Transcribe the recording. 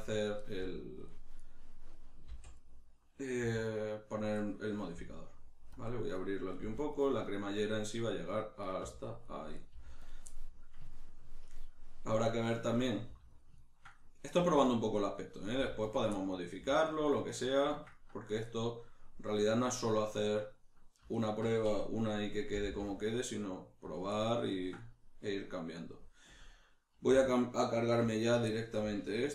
hacer poner el modificador. ¿Vale? Voy a abrirlo aquí un poco. La cremallera en sí va a llegar hasta ahí. Habrá que ver también. Estoy probando un poco el aspecto, ¿eh? Después podemos modificarlo, lo que sea, porque esto en realidad no es solo hacer una prueba, una y que quede como quede, sino probar e ir cambiando. Voy a cargarme ya directamente esto.